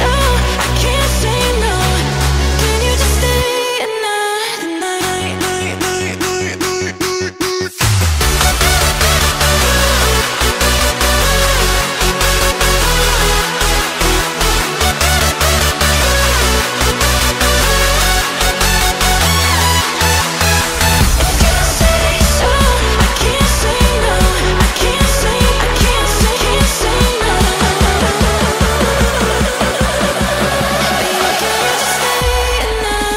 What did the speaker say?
(no speech)